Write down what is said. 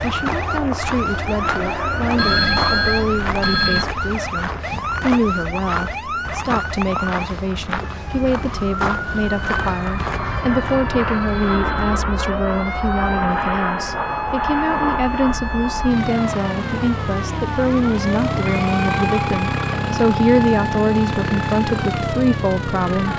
As she walked down the street which led to it, Reingold, a burly, ruddy-faced policeman, who knew her well, stopped to make an observation. He laid the table, made up the fire, and before taking her leave, asked Mr. Verlin if he wanted anything else. It came out in the evidence of Lucien Denzel at the inquest that Verlin was not the real name of the victim, so here the authorities were confronted with a threefold problem.